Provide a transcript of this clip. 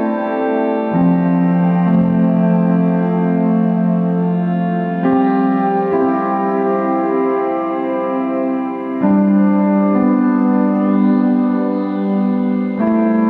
(no speech)